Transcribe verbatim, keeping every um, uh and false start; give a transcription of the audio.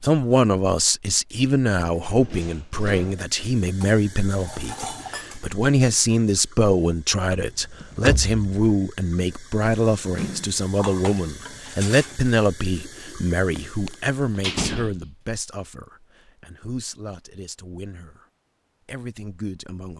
Some one of us is even now hoping and praying that he may marry Penelope. But when he has seen this bow and tried it, let him woo and make bridal offerings to some other woman, and let Penelope marry whoever makes her the best offer, and whose lot it is to win her. Everything good among